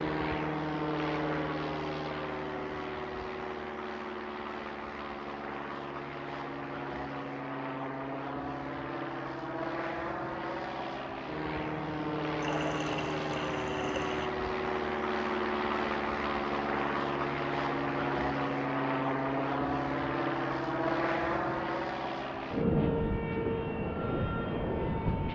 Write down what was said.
(no speech)